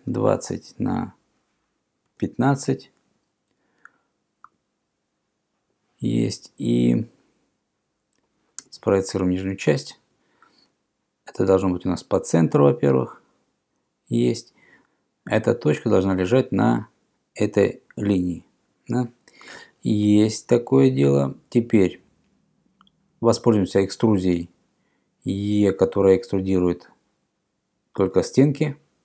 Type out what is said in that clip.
20 на 15 есть. И спроецируем нижнюю часть. Это должно быть у нас по центру, во-первых, есть. Эта точка должна лежать на этой линии. Да? Есть такое дело. Теперь воспользуемся экструзией Е, которая экструдирует только стенки.